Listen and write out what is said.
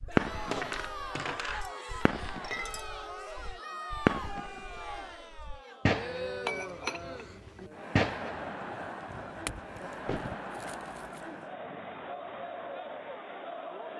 (no speech)